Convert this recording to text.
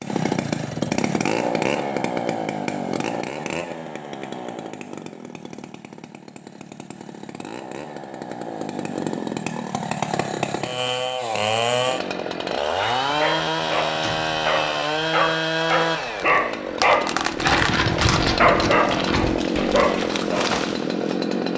(no speech)